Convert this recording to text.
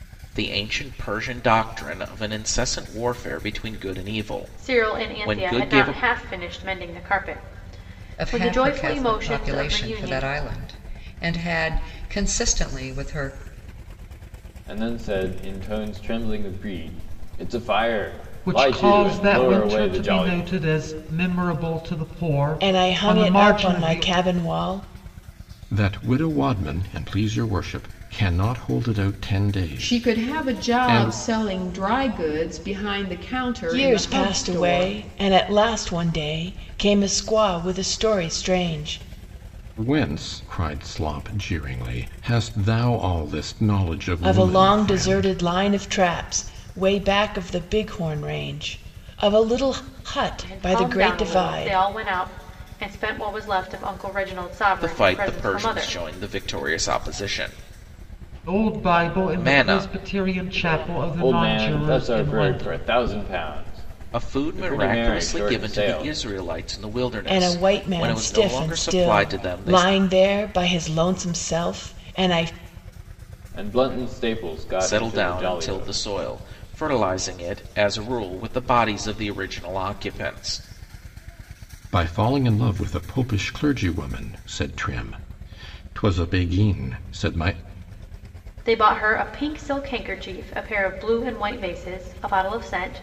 The ancient Persian doctrine of an incessant warfare between good and evil. Cyril and Anthea had not half finished mending the carpet. Of half the Catholic population for that island, and had, consistently with her... And then said, in tones trembling with greed, "It's a fire!" Which caused that winter to be noted as memorable to the poor. And I hung it up on my cabin wall. That Widow Wadman, and please your worship, cannot hold it out 10 days. She could have a job selling dry goods behind the counter. Years passed away, and at last one day came a squaw with a story strange. "Whence," cried Slop jeeringly, "hast thou all this knowledge of a long deserted line of traps, way back of the Bighorn Range, of a little hut by the Great Divide." They all went out and spent what was left of Uncle Reginald's sovereign. To fight the Persians joined the victorious opposition. Old Bible in the Presbyterian Chapel of the Non-Jurors that's our bird for £1,000. A food miraculously given to the Israelites in the wilderness, and a white man stiff and still, to them, lying there by his lonesome self, and Blunt and Staples got settled down and tilled the soil, fertilizing it, as a rule, with the bodies of the original occupants. "By falling in love with a popish clergywoman," said Trim. "'Twas a Beguine," said my... They bought her a pink silk handkerchief, a pair of blue and white vases, a bottle of scent,